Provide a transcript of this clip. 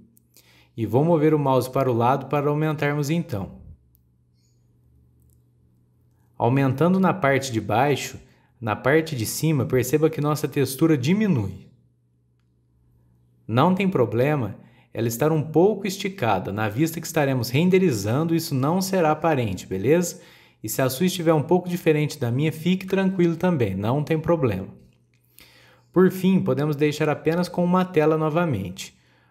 E vou mover o mouse para o lado para aumentarmos então. Aumentando na parte de baixo, na parte de cima, perceba que nossa textura diminui. Não tem problema ela estar um pouco esticada, na vista que estaremos renderizando, isso não será aparente, beleza? E se a sua estiver um pouco diferente da minha, fique tranquilo também, não tem problema. Por fim, podemos deixar apenas com uma tela novamente.